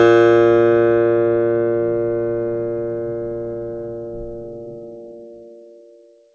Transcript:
(no speech)